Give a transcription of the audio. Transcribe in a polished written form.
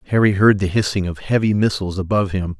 Harry heard the hissing of heavy missiles above him